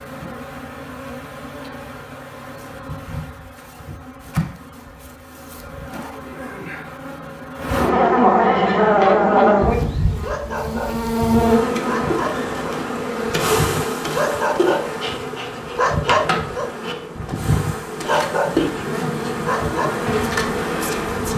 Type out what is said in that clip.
(no speech)